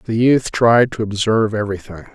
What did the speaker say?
The youth tried to observe everything.